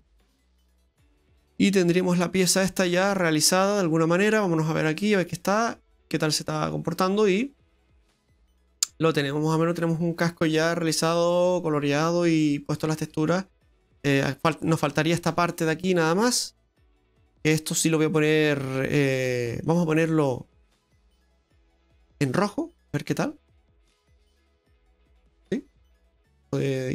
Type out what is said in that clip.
Y tendríamos la pieza esta ya realizada de alguna manera. Vámonos a ver aquí, a ver qué está, qué tal se está comportando. Y lo tenemos, más o menos tenemos un casco ya realizado, coloreado y puesto las texturas. Nos faltaría esta parte de aquí nada más. Esto sí lo voy a poner, vamos a ponerlo en rojo, a ver qué tal. ¿Sí?